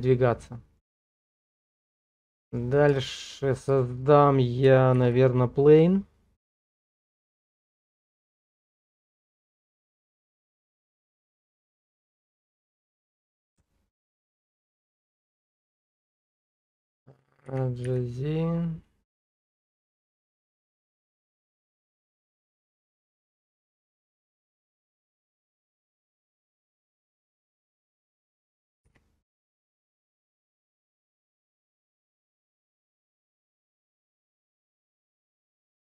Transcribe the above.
двигаться. Дальше создам я, наверное, plane. Джазин.